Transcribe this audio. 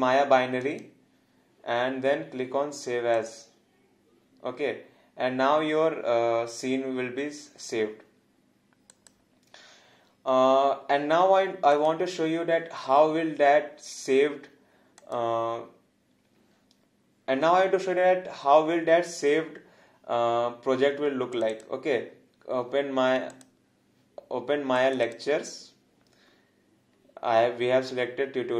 Maya binary and then click on save as. Okay, and now your scene will be saved. And now I want to show you that how will that saved project will look like. Okay, open Maya lectures. We have selected tutorial.